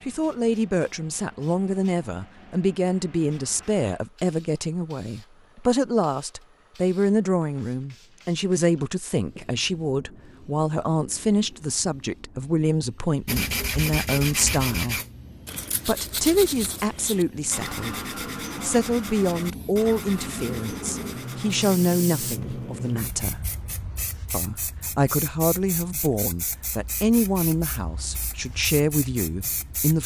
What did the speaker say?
She thought Lady Bertram sat longer than ever and began to be in despair of ever getting away. But at last they were in the drawing room, and she was able to think as she would, while her aunts finished the subject of William's appointment in their own style. But till it is absolutely settled beyond all interference, he shall know nothing of the matter. Oh, I could hardly have borne that anyone in the house should share with you in the